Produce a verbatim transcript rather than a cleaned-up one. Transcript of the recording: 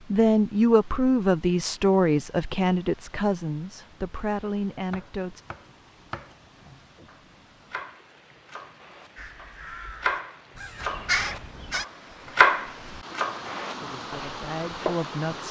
"Then you approve of these stories of candidates' cousins, the prattling anecdotes?" "Bag full of nuts